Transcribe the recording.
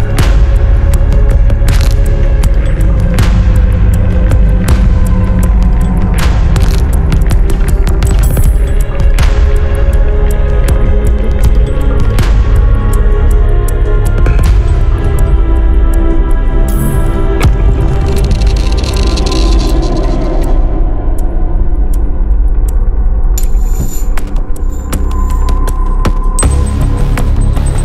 (no speech)